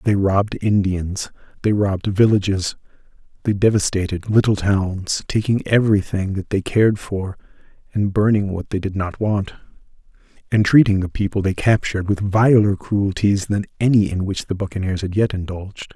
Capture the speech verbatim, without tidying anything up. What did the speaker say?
They robbed Indians. They robbed villages. They devastated little towns, taking everything that they cared for and burning what they did not want, and treating the people they captured with viler cruelties than any in which the buccaneers had yet indulged.